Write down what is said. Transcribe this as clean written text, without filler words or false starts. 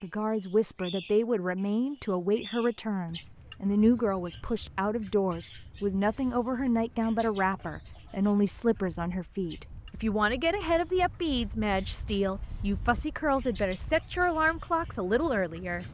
The guards whispered that they would remain to await her return, and the new girl was pushed out of doors with nothing over her nightgown but a wrapper, and only slippers on her feet. "If you want to get ahead of the Upedes, Madge Steele, you fussy curls had better set your alarm clocks a little earlier,"